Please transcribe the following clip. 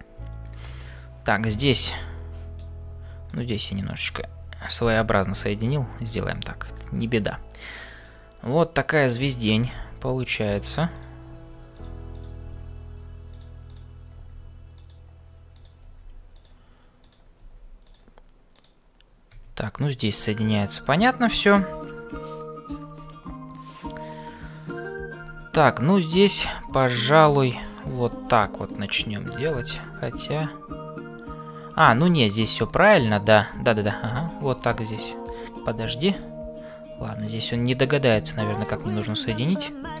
Так, здесь. Ну, здесь я немножечко своеобразно соединил. Сделаем так. Не беда. Вот такая звездень получается. Так, ну здесь соединяется, понятно все. Так, ну здесь, пожалуй, вот так вот начнем делать. Хотя... А, ну не, здесь все правильно, да. Да-да-да, ага, вот так здесь. Подожди. Ладно, здесь он не догадается, наверное, как мне нужно соединить.